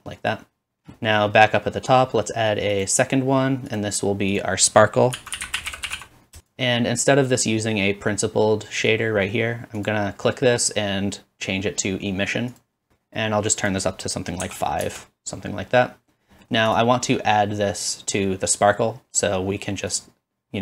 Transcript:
like that. Now back up at the top, let's add a second one, and this will be our sparkle. And instead of this using a principled shader right here, I'm gonna click this and change it to emission. And I'll just turn this up to something like 5, something like that. Now I want to add this to the sparkle, so we can just